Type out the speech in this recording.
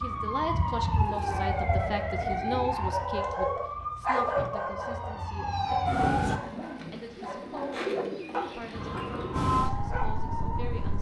His delight, Plushkin lost sight of the fact that his nose was caked with snuff of the consistency of thick and that his paw parted in front of his disposing so very